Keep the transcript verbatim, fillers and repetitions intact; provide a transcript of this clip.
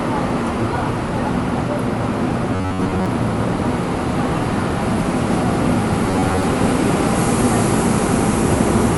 (no speech)